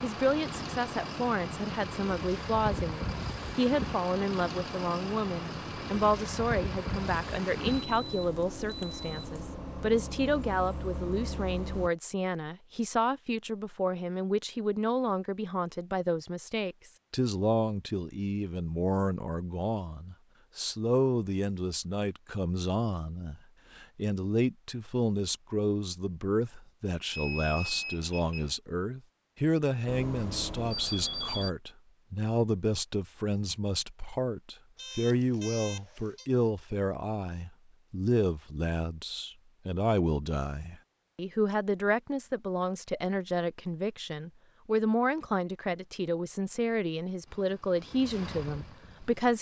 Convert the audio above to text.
His brilliant success at Florence had had some ugly flaws in it. He had fallen in love with the wrong woman, and Baldassarre had come back under incalculable circumstances. But as Tito galloped with a loose rein towards Siena, he saw a future before him in which he would no longer be haunted by those mistakes. "'Tis long till eve and morn are gone, Slow the endless night comes on, And late to fulness grows the birth That shall last as long as earth. Here the hangman stops his cart, Now the best of friends must part. Fare you well, for ill fare I. Live, lads, and I will die." Who had the directness that belongs to energetic conviction, were the more inclined to credit Tito with sincerity in his political adhesion to them, because